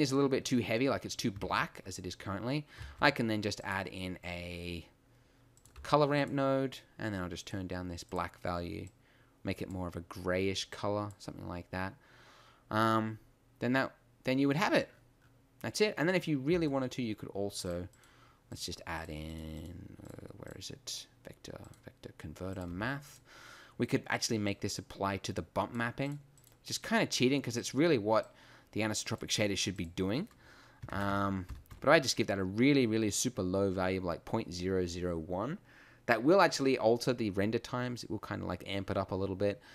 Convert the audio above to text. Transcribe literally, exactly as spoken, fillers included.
is a little bit too heavy, like it's too black as it is currently, I can then just add in a color ramp node, and then I'll just turn down this black value, make it more of a grayish color, something like that. Um, then that then you would have it. That's it. And then if you really wanted to, you could also, let's just add in, uh, where is it? Vector, vector converter math. We could actually make this apply to the bump mapping, which is kind of cheating because it's really what the anisotropic shader should be doing. Um, but I just give that a really, really super low value, like zero point zero zero one. That will actually alter the render times. It will kind of like amp it up a little bit.